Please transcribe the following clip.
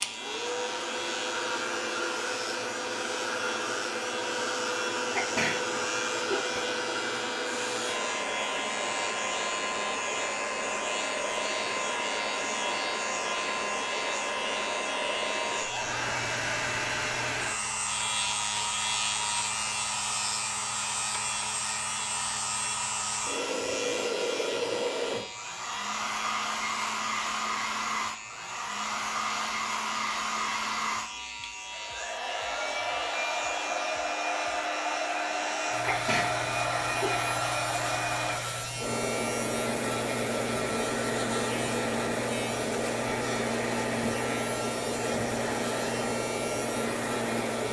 (no speech)